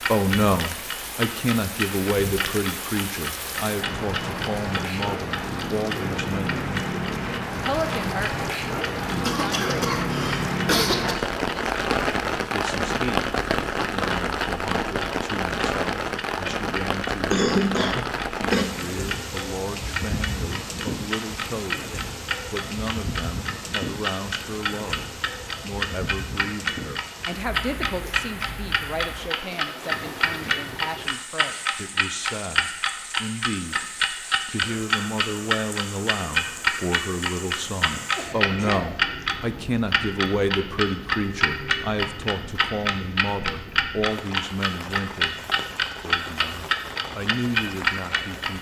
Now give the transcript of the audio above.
Oh no, I cannot give away the pretty creature. I have talked to Palmer and Mother. Walter is many. Pelican Heart. This is he. A large family of little toads, but none of them had aroused her love, nor ever grieved her. And how difficult it seemed to be to write of Chopin except in terms of impassioned prose. It was sad, indeed, to hear the mother wailing aloud for her little son. Oh no, I cannot give away the pretty creature. I have talked to call me mother all these many winters. I knew you would not be